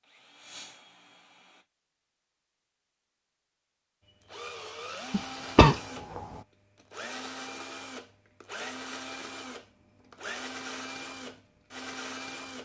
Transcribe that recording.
(no speech)